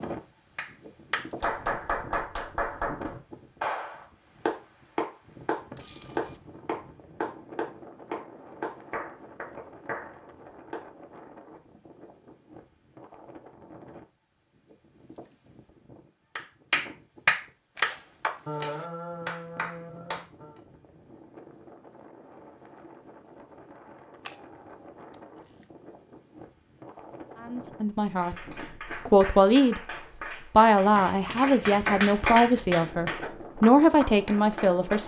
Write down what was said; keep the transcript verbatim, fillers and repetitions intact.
And my heart. Quoth Walid, by Allah, I have as yet had no privacy of her, nor have I taken my fill of her